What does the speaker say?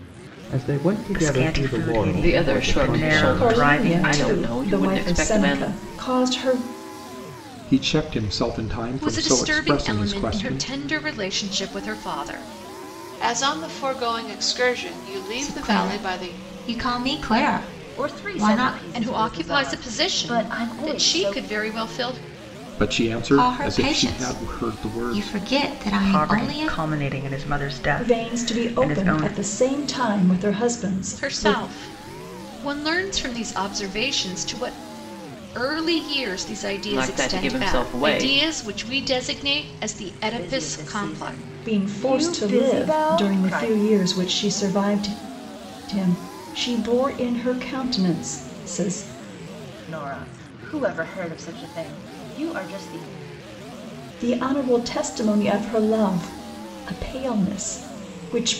As they went together through the water, the other shrugged his shoulders. I don't know, you wouldn't expect a man. Caused her. He checked himself in time from so expressing his question. In her tender relationship with her father. As on the foregoing excursion, you leave the valley by the... You call me Clara. Or three. Why not? And who occupies a position that she could very well fill. But she answered as if she hadn't heard the words. You forget that I am only culminating in his mother's death. Veins to be opened at the same time with her husband's. Herself. One learns from these observations to what early years these ideas extend back. Ideas which we designate as the Oedipus complex. Being forced to live during the few years which she survived him, she bore in her countenance, says Nora. Who ever heard of such a thing? You are just the honorable testimony of her love, a paleness, which